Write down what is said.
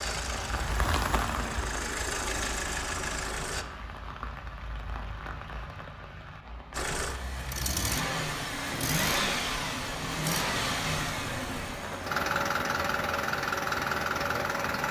(no speech)